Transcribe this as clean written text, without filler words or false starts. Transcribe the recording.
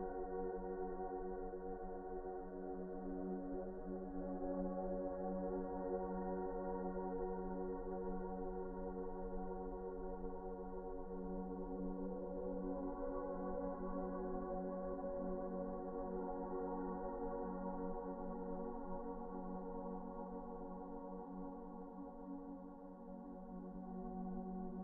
(no speech)